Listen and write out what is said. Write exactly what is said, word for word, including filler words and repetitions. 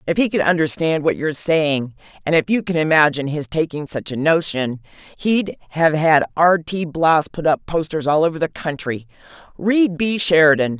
If he could understand what you're saying, and if you can imagine his taking such a notion, he'd have had R T Blas put up posters all over the country. Read B. Sheridan,